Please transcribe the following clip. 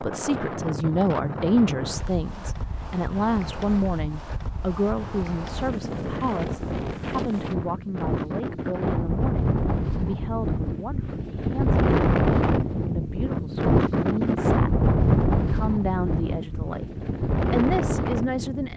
But secrets, as you know, are dangerous things, and at last, one morning, a girl who was in the service of the palace happened to be walking by the lake early in the morning and beheld a wonderfully handsome man in a beautiful sort of green satin come down to the edge of the lake. And this is nicer than